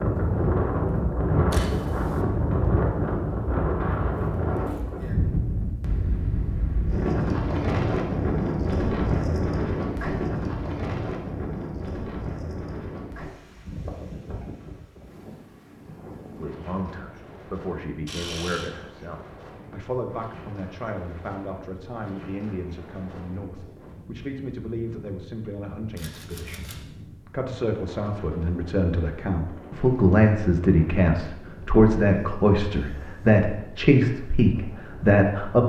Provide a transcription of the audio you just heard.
Before she became aware of it herself. I followed back on their trail and found after a time that the Indians had come from the north, which leads me to believe that they were simply on a hunting expedition. Cut a circle southward and then returned to their camp. What glances did he cast towards that cloister, that chaste peak, that